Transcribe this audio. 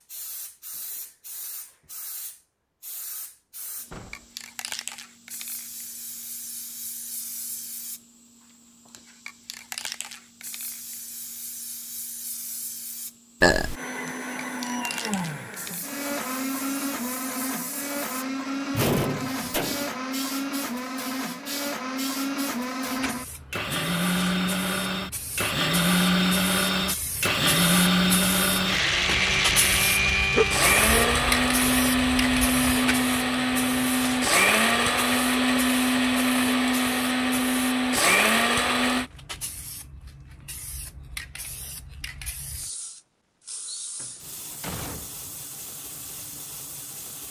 (no speech)